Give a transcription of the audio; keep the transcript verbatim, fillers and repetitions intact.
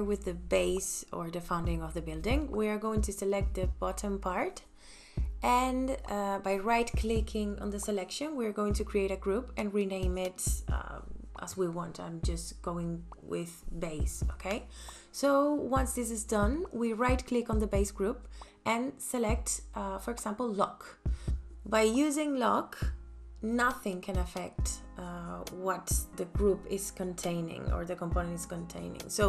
With the base or the founding of the building, we are going to select the bottom part, and uh, by right clicking on the selection we're going to create a group and rename it uh, as we want. I'm just going with base. Okay, so once this is done, we right click on the base group and select uh, for example lock. By using lock, nothing can affect uh, what the group is containing or the component is containing. So